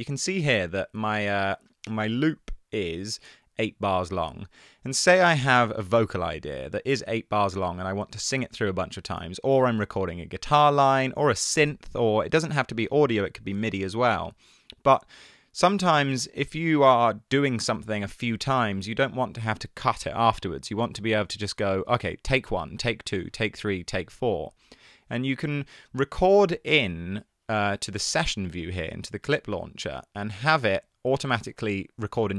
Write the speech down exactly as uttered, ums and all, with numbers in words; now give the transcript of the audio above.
You can see here that my uh, my loop is eight bars long. And say I have a vocal idea that is eight bars long and I want to sing it through a bunch of times, or I'm recording a guitar line or a synth, or it doesn't have to be audio, it could be MIDI as well. But sometimes if you are doing something a few times, you don't want to have to cut it afterwards. You want to be able to just go, okay, take one, take two, take three, take four. And you can record in uh, to the session view here, into the clip launcher, and have it automatically record in